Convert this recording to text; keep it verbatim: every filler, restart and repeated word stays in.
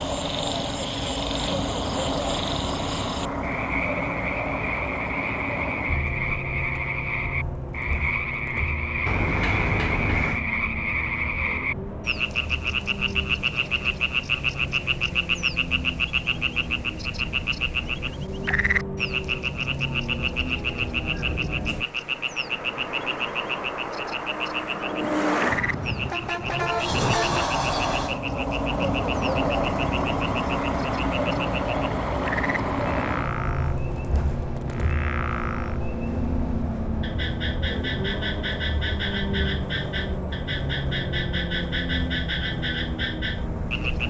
(no speech)